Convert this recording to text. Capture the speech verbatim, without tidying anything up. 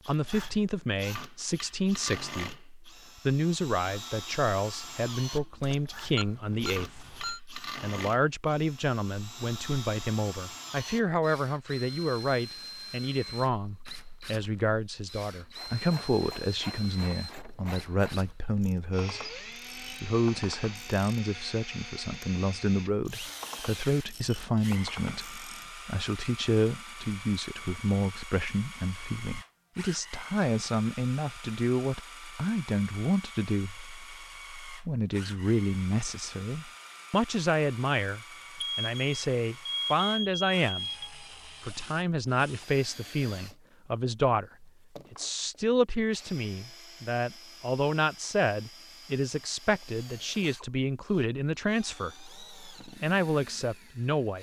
On the fifteenth of May, sixteen sixty, the news arrived that Charles had been proclaimed king on the eighth, and a large body of gentlemen went to invite him over. I fear, however, Humphrey, that you are right and Edith wrong as regards his daughter. I come forward as she comes near, on that rat-like pony of hers. She holds his head down as if searching for something lost in the road. Her throat is a fine instrument. I shall teach her to use it with more expression and feeling. It is tiresome enough to do what I don't want to do, when it is really necessary. Much as I admire, and I may say fond as I am, for time has not effaced the feeling of his daughter, it still appears to me that, although not said, it is expected that she is to be included in the transfer, and I will accept no wife